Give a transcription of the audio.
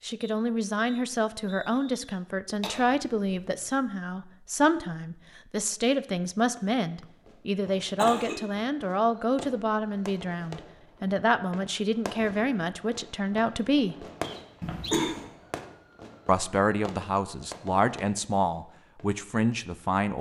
She could only resign herself to her own discomforts and try to believe that somehow, sometime, this state of things must mend. Either they should all get to land or all go to the bottom and be drowned. And at that moment she didn't care very much which it turned out to be. Prosperity of the houses, large and small, which fringe the fine